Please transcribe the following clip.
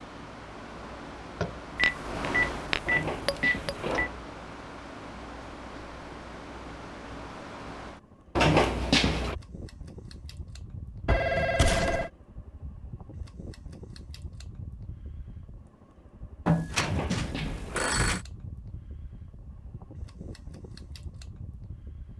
(no speech)